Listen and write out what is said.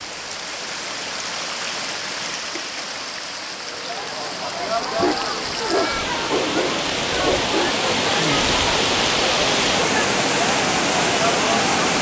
(no speech)